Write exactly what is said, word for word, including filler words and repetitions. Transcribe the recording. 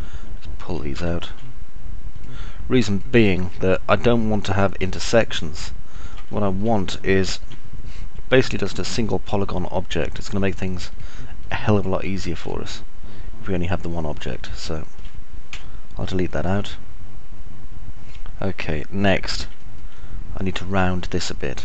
Let's pull these out. Reason being that I don't want to have intersections. What I want is basically just a single polygon object. It's going to make things a hell of a lot easier for us if we only have the one object. So I'll delete that out. Okay, next I need to round this a bit.